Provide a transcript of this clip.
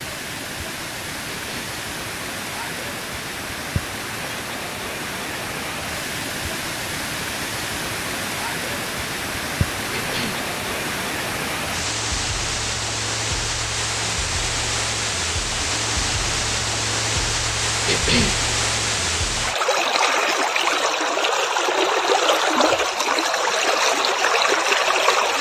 (no speech)